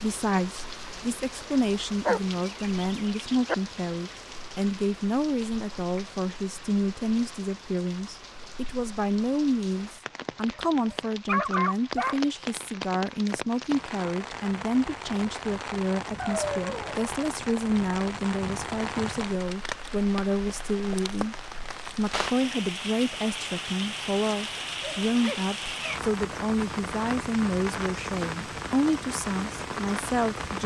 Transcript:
Besides, this explanation ignored the man in the smoking carriage and gave no reason at all for his simultaneous disappearance. It was by no means uncommon for a gentleman to finish his cigar in a smoking carriage and then to change to a clearer atmosphere. There's less reason now than there was 5 years ago, when mother was still living. McCoy had a great astrakhan full of, grown up, so that only his eyes and nose were showing. Only 2 sons, myself,